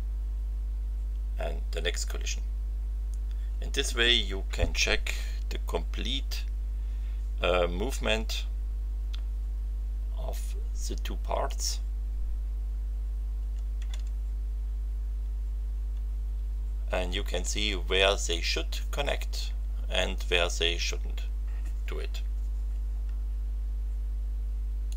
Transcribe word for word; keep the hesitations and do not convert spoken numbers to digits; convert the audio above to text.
and the next collision. In this way you can check the complete uh, movement of the two parts. And you can see where they should connect and where they shouldn't do it.